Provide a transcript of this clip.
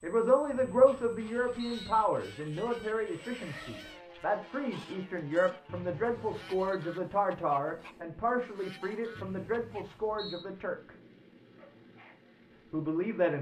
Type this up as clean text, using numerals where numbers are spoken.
It was only the growth of the European powers in military efficiency that freed Eastern Europe from the dreadful scourge of the Tartar and partially freed it from the dreadful scourge of the Turk, who believed that